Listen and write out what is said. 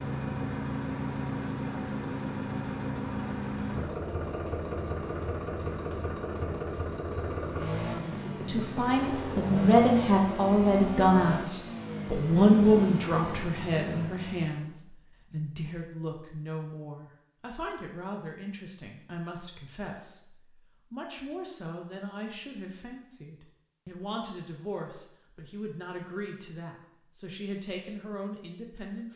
To find that Revan had already gone out. But one woman dropped her head on her hands and dared look no more. I find it rather interesting, I must confess, much more so than I should have fancied. She had wanted a divorce, but he would not agree to that. So she had taken her own independent